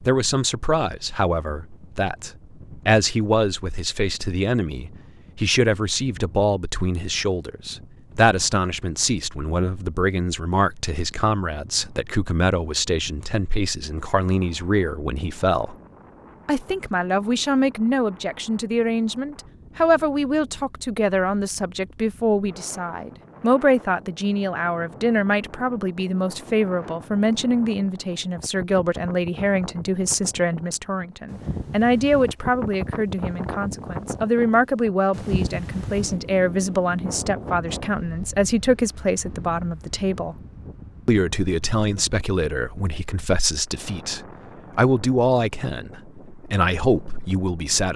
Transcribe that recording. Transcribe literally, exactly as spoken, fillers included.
There was some surprise, however, that, as he was with his face to the enemy, he should have received a ball between his shoulders. That astonishment ceased when one of the brigands remarked to his comrades that Cucumetto was stationed ten paces in Carlini's rear when he fell. "I think, my love, we shall make no objection to the arrangement. However, we will talk together on the subject before we decide." Mowbray thought the genial hour of dinner might probably be the most favourable for mentioning the invitation of Sir Gilbert and Lady Harrington to his sister and Miss Torrington, an idea which probably occurred to him in consequence of the remarkably well-pleased and complacent air visible on his stepfather's countenance as he took his place at the bottom of the table. "Clear to the Italian speculator when he confesses defeat. I will do all I can, and I hope you will be satisfied."